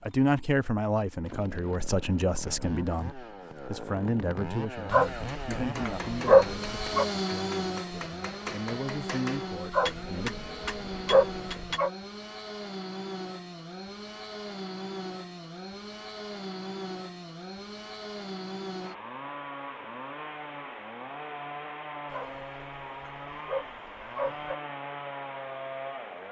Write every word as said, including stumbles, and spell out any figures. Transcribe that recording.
I do not care for my life in a country where such injustice can be done. His friend endeavored to assure him, even if nothing but and there was a soon report, and the